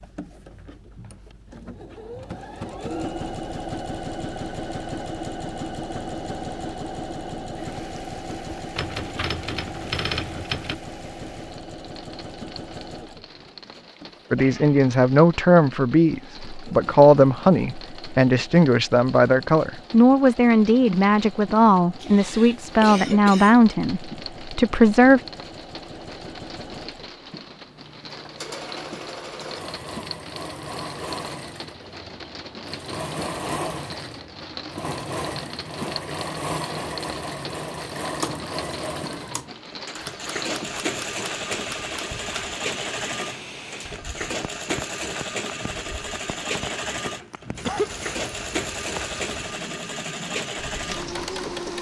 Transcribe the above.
For these Indians have no term for bees, but call them honey, and distinguish them by their color. Nor was there indeed magic withal in the sweet spell that now bound him, to preserve